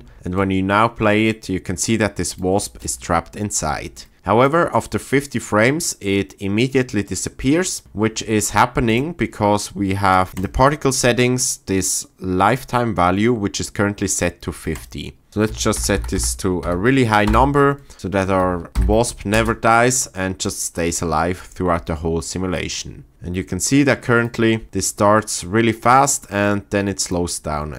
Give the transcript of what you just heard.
And when you now play it, you can see that this wasp is trapped inside. However, after 50 frames, it immediately disappears, which is happening because we have in the particle settings this lifetime value, which is currently set to 50. So let's just set this to a really high number so that our wasp never dies and just stays alive throughout the whole simulation. And you can see that currently this starts really fast and then it slows down.